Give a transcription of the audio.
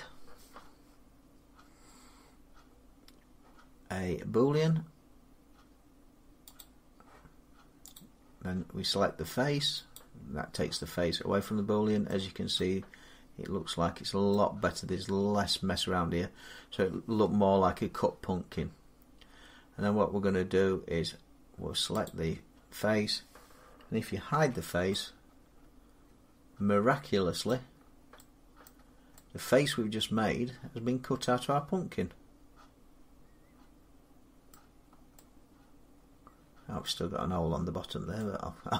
a Boolean, then we select the face. That takes the face away from the Boolean. As you can see, it looks like it's a lot better. There's less mess around here, so it look more like a cut pumpkin. And then what we're going to do is we'll select the face, and if you hide the face, miraculously the face we've just made has been cut out of our pumpkin. I've still got an hole on the bottom there, but